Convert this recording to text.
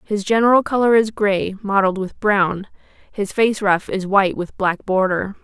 His general color is gray, mottled with brown. His face ruff is white with black border.